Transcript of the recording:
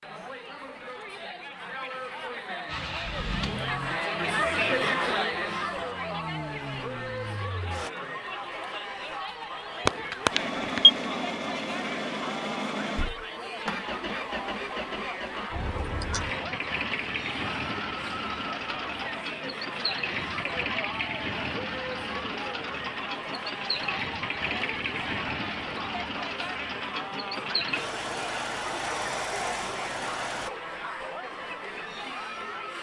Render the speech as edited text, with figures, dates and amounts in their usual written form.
(no speech)